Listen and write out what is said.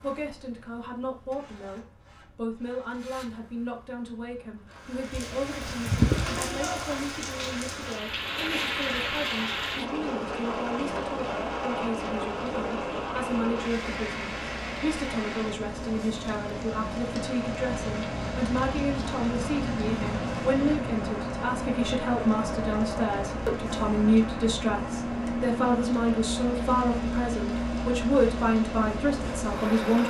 Auguste and Co. had not bought the mill. Both mill and land had been knocked down to Wakeham, who had been over the season and had later told Mr. Dean and Mr. Gray and Mrs. Taylor's cousins his willingness to employ Mr. Tulliver in case of his recovery as a manager of the business. Mr. Tulliver was resting in his chair a little after the fatigue of dressing, and Maggie and Tom were seated near him when Luke entered to ask if he should help Master downstairs. He looked at Tom in mute distress. Their father's mind was so far off the present, which would, by and by, thrust itself on his wonderful